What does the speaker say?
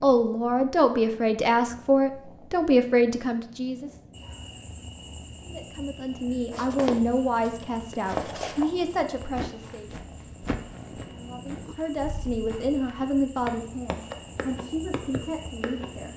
Oh, Laura, don't be afraid to ask for it. Don't be afraid to come to Jesus. He that cometh unto me, I will in no wise cast out, and he is such a precious Savior. Loving her destiny within her Heavenly Father's hand, and she was content to leave it there.